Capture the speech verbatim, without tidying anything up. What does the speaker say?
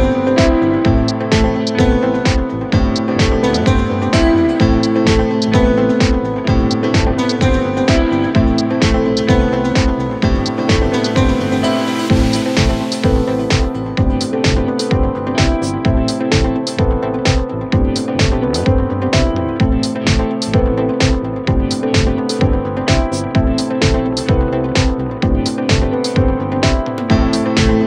(no speech)